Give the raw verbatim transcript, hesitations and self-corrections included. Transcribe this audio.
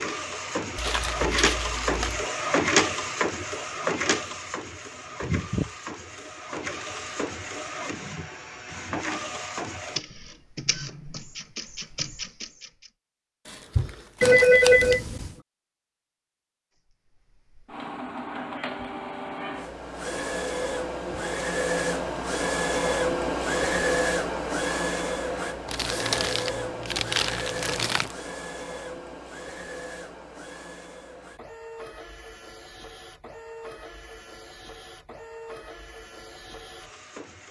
(no speech)